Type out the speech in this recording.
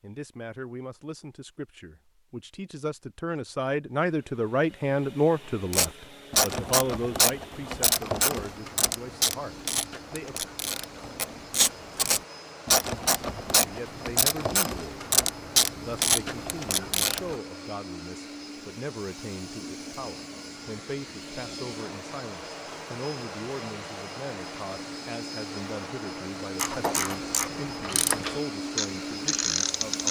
In this matter we must listen to Scripture, which teaches us to turn aside neither to the right hand nor to the left, but to follow those right precepts of the Lord which rejoice the heart. Yet they never do good. Thus they continue in the show of godliness, but never attain to its power. When faith is passed over in silence, and only the ordinances of men are taught, as has been done hitherto by the pestilence, influence, and soul-destroying traditions of